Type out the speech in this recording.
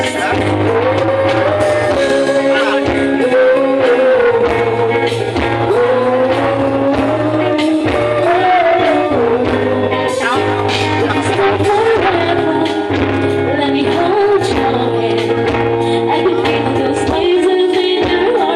(no speech)